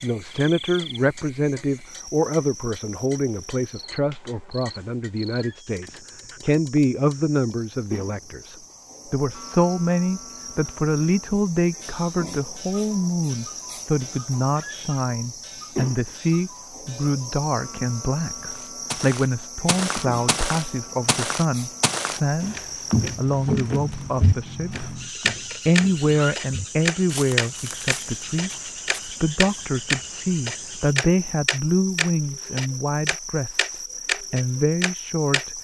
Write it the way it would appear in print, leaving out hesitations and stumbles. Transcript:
No senator, representative, or other person holding a place of trust or profit under the United States can be of the numbers of the electors. There were so many that for a little they covered the whole moon so it could not shine, and the sea grew dark and black, like when a storm cloud passes over the sun. Then, along the rope of the ship, anywhere and everywhere except the trees, the doctor could see that they had blue wings and wide breasts and very short